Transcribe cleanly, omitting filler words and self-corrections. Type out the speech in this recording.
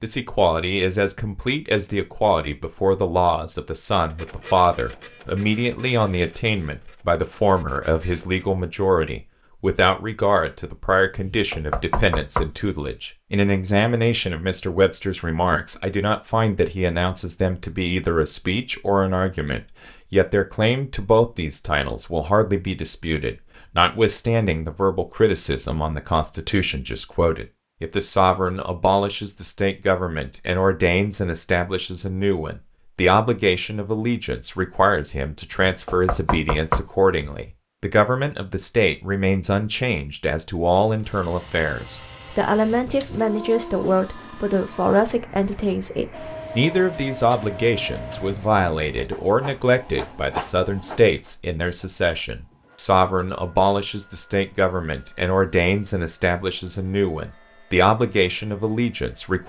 This equality is as complete as the equality before the laws of the Son with the Father, immediately on the attainment by the former of his legal majority, without regard to the prior condition of dependence and tutelage. In an examination of Mr. Webster's remarks, I do not find that he announces them to be either a speech or an argument, yet their claim to both these titles will hardly be disputed, notwithstanding the verbal criticism on the Constitution just quoted. If the sovereign abolishes the state government and ordains and establishes a new one, the obligation of allegiance requires him to transfer his obedience accordingly. The government of the state remains unchanged as to all internal affairs. The Alimentive manages the world, but the thoracic entertains it. Neither of these obligations was violated or neglected by the Southern states in their secession. Sovereign abolishes the state government and ordains and establishes a new one. The obligation of allegiance requires